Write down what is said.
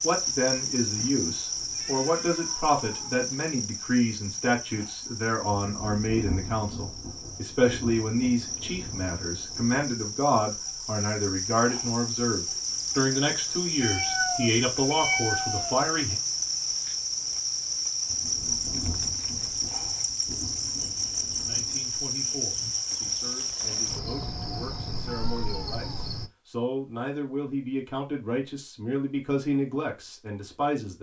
What then is the use, or what does it profit, that many decrees and statutes thereon are made in the council, especially when these chief matters, commanded of God, are neither regarded nor observed? During the next 2 years, he ate up the law course with a fiery hand. In 1924, he served and is devoted to works and ceremonial rites. So neither will he be accounted righteous merely because he neglects and despises them.